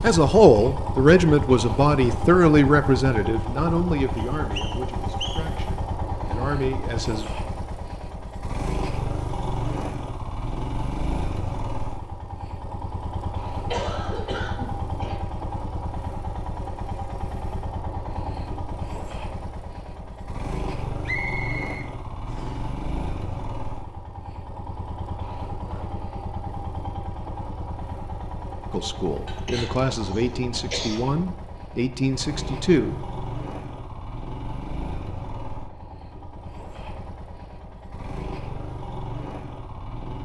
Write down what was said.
As a whole, the regiment was a body thoroughly representative not only of the Army, of which it was a fraction, an Army as has... school in the classes of 1861, 1862.